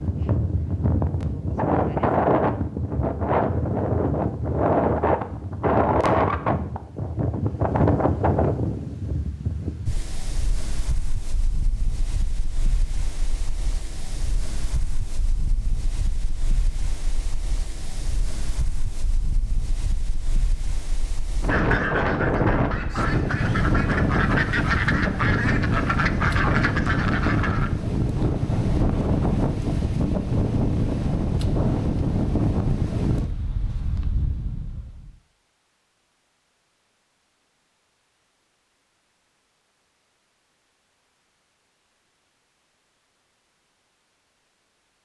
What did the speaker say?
(no speech)